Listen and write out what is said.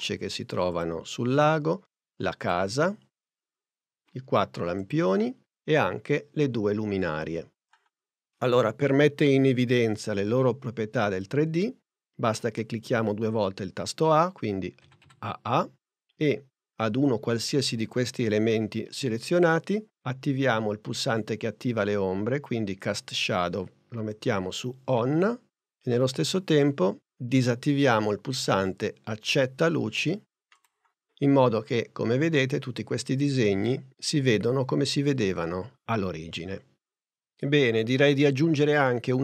che si trovano sul lago, la casa, i 4 lampioni e anche le 2 luminarie. Allora, per mettere in evidenza le loro proprietà del 3D, basta che clicchiamo 2 volte il tasto A, quindi AA, e ad uno qualsiasi di questi elementi selezionati attiviamo il pulsante che attiva le ombre, quindi Cast Shadow lo mettiamo su On e nello stesso tempo disattiviamo il pulsante Accetta luci, in modo che, come vedete, tutti questi disegni si vedono come si vedevano all'origine. Bene, direi di aggiungere anche un